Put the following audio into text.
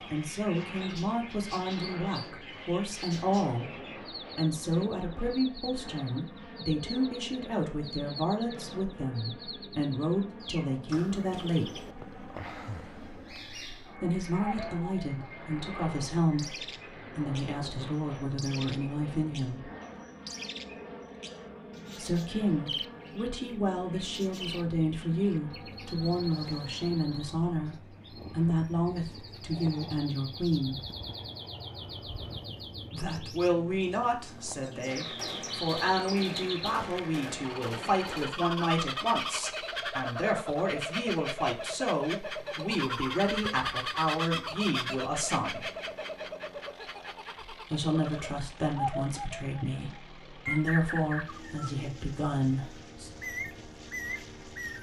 And so King Mark was armed in black, horse and all. And so at a privy postern, they too issued out with their varlets with them, and rode till they came to that lake. Then his varlet alighted, and took off his helm, and then he asked his lord whether there were any life in him. Sir King, wit ye well this shield was ordained for you, to warn you of your shame and dishonour, and that longeth to you and your queen. That will we not, said they, for an we do battle, we two will fight with one knight at once, and therefore if ye will fight so, we will be ready at what hour ye will assign. I shall never trust them that once betrayed me, and therefore, as ye have begun,